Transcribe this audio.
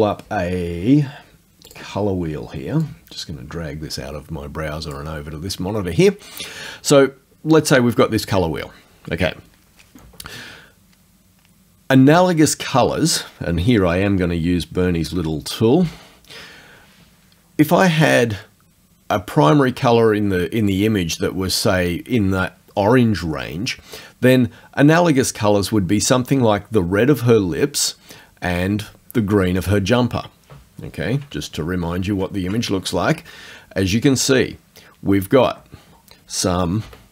up a color wheel here. Just going to drag this out of my browser and over to this monitor here. So let's say we've got this color wheel. Okay. Analogous colors, and here I am going to use Bernie's little tool. If I had a primary color in the image that was, say, in that orange range, then analogous colors would be something like the red of her lips and the green of her jumper. Okay, just to remind you what the image looks like. As you can see, we've got some